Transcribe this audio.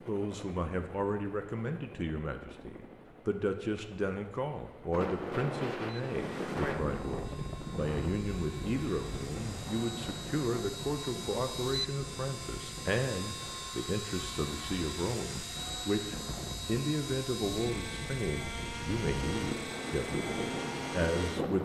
Those whom I have already recommended to your majesty, the Duchess d'Alencon or the Princess Renee, replied Wolsey, by a union with either of whom you would secure the cordial cooperation of Francis and the interests of the See of Rome, which, in the event of a war with Spain, you may use, as with